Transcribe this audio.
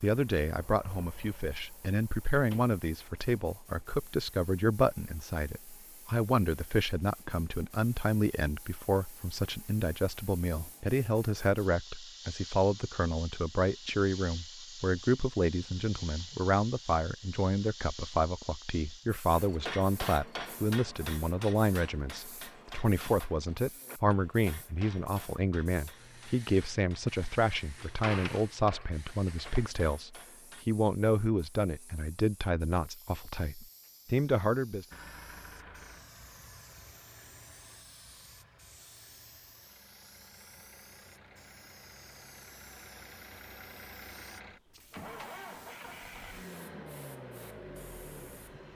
The other day I brought home a few fish, and in preparing one of these for table, our cook discovered your button inside it. I wonder the fish had not come to an untimely end before from such an indigestible meal. Eddie held his head erect as he followed the colonel into a bright, cheery room, where a group of ladies and gentlemen were round the fire enjoying their cup of 5 o'clock tea. Your father was John Platt, who enlisted in one of the line regiments. The 24th, wasn't it? Farmer Green, and he's an awful angry man. He gave Sam such a thrashing for tying an old saucepan to one of his pig's tails. He won't know who has done it, and I did tie the knots awful tight. Seemed a harder business.